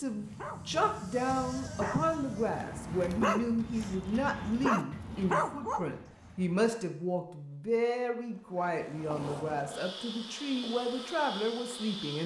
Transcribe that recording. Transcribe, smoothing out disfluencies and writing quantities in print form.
to jump down upon the grass where he knew he would not leave any footprint. He must have walked very quietly on the grass up to the tree where the traveler was sleeping.